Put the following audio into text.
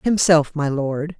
himself, my lord.